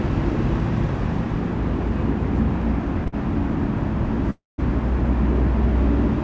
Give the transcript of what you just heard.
(no speech)